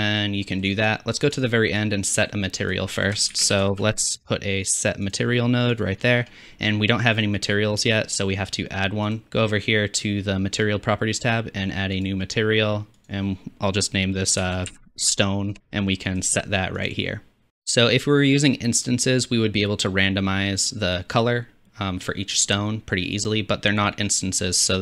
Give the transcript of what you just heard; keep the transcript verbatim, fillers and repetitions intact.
And you can do that. Let's go to the very end and set a material first. So let's put a set material node right there. And we don't have any materials yet, so we have to add one. Go over here to the material properties tab and add a new material. And I'll just name this uh, stone, and we can set that right here. So if we were using instances, we would be able to randomize the color um, for each stone pretty easily, but they're not instances, so